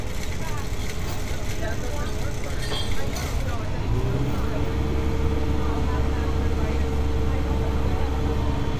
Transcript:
(no speech)